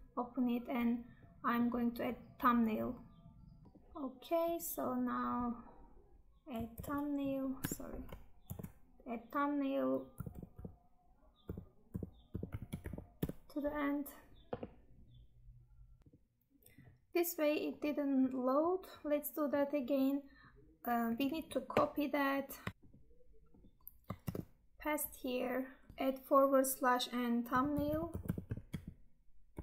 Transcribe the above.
open it, and I'm going to add thumbnail. Okay, so now add thumbnail, add thumbnail to the end. This way it didn't load. Let's do that again. We need to copy that, paste here, add / and thumbnail.